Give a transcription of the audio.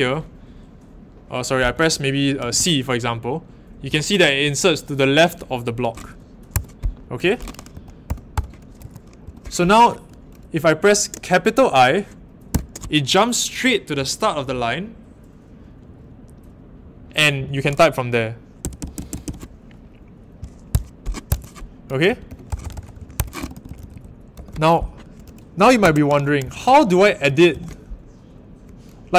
here, sorry, I press maybe C for example, you can see that it inserts to the left of the block. Okay? So now, if I press capital I, it jumps straight to the start of the line, and you can type from there. Okay? Now you might be wondering, how do I edit?